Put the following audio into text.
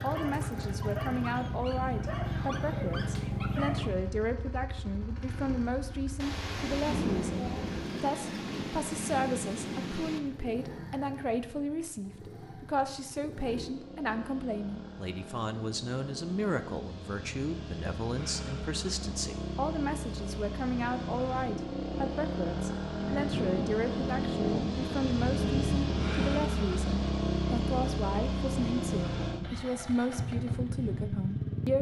All the messages were coming out all right, but backwards. Naturally, the reproduction would be from the most recent to the less recent. Thus, Pussy's services are poorly repaid and ungratefully received, because she's so patient and uncomplaining. Lady Fawn was known as a miracle of virtue, benevolence, and persistency. All the messages were coming out all right, but backwards. Naturally, the reproduction would be from the most recent to the less recent. But Thor's wife was an Aesir, and she was most beautiful to look upon.